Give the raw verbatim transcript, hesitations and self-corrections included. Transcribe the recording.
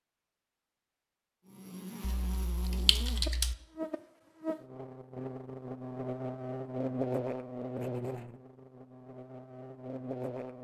(no speech)